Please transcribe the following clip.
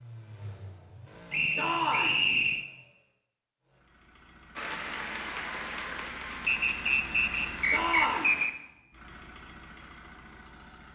(no speech)